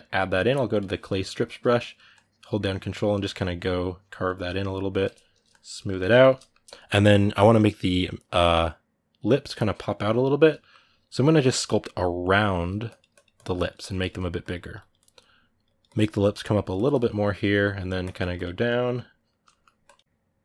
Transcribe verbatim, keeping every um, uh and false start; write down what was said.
add that in, I'll go to the clay strips brush, hold down control and just kind of go carve that in a little bit, smooth it out. And then I want to make the uh, lips kind of pop out a little bit. So I'm going to just sculpt around the lips and make them a bit bigger. Make the lips come up a little bit more here and then kind of go down.